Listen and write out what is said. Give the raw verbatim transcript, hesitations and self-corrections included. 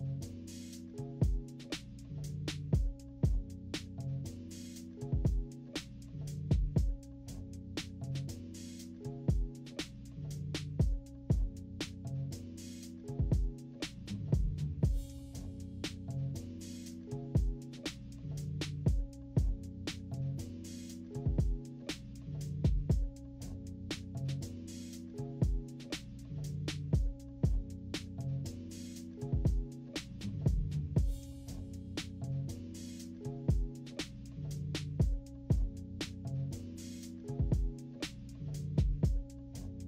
(no speech)